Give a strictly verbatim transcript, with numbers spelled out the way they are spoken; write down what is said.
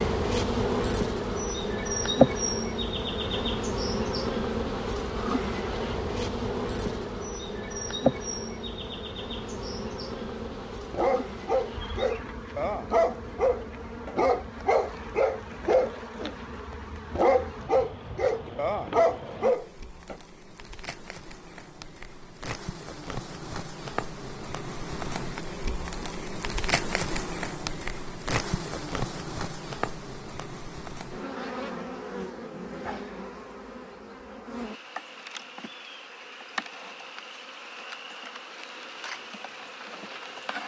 (no speech)